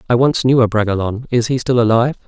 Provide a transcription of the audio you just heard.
I once knew a Bragelonne. Is he still alive?